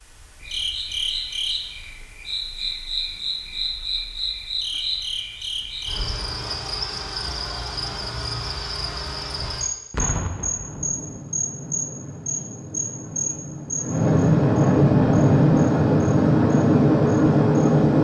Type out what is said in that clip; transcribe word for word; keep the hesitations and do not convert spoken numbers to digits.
(no speech)